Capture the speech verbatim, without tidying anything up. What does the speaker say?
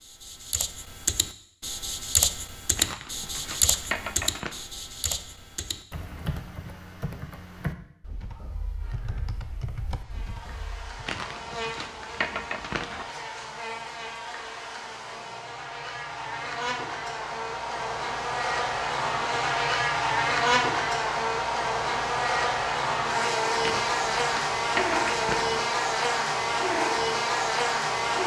(no speech)